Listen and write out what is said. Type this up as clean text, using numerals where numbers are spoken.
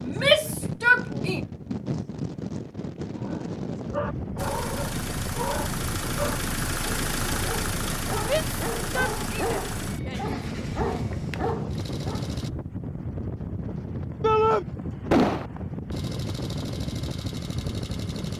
Mr. P!